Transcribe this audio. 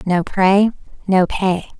No pray, no pay.